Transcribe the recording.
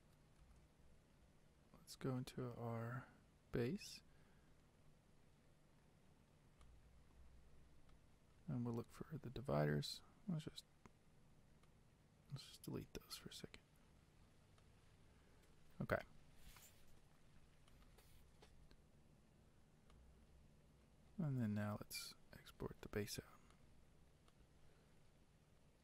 Let's go into our base. And we'll look for the dividers. Let's just delete those for a second. Okay. And then now let's export the base out.